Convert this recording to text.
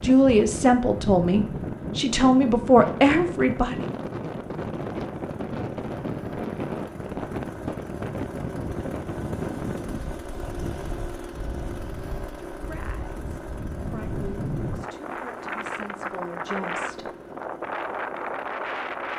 Julia Semple told me. She told me before everybody. Frankly, it was too hurt to be sensible or just.